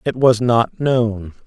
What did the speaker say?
It was not known.